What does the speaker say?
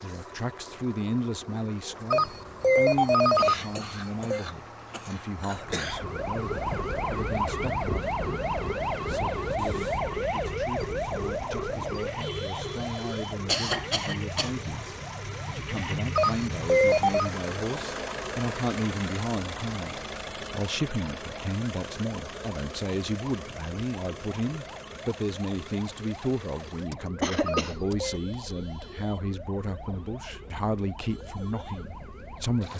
There are tracks through the endless Mallee scrub, only known to the tribes in the neighbourhood, and a few half-breeds who are available that are being stockpiled. So its truth is not just as welcome for a stray Arab in the desert as you would think it. If you come to that, Rainbow is not an everyday horse, and I can't leave him behind, can I? I'll ship him if I can, that's more. I don't say as you would, Harry, I put in, but there's many things to be thought of when you come to reckon what a boy sees and how he's brought up in the bush. I'd hardly keep from knocking some of the